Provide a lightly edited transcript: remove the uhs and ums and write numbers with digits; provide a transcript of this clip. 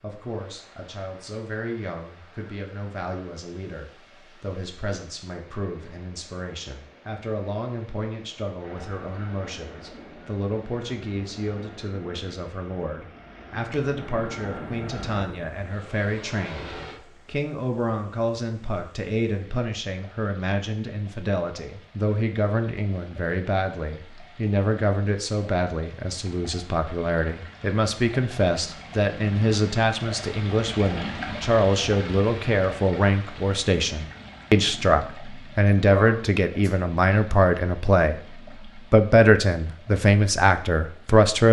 Of course, a child so very young could be of no value as a leader, though his presence might prove an inspiration. After a long and poignant struggle with her own emotions, the little Portuguese yielded to the wishes of her lord. After the departure of Queen Titania and her fairy train, King Oberon calls in Puck to aid in punishing her imagined infidelity. Though he governed England very badly, he never governed it so badly as to lose his popularity. It must be confessed that in his attachments to English women, Charles showed little care for rank or station. Age struck, and endeavored to get even a minor part in a play. But Betterton, the famous actor, thrust her